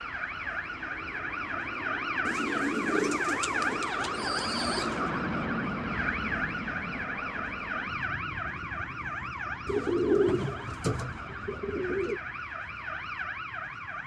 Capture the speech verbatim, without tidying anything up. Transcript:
(no speech)